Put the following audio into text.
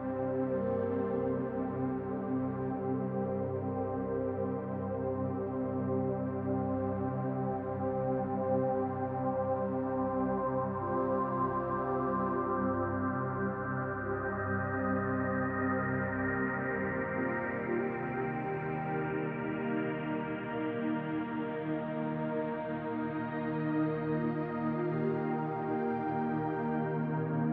(no speech)